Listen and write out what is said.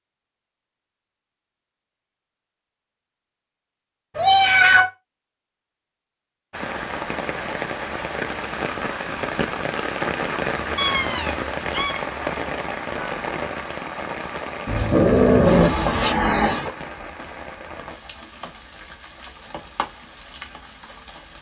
(no speech)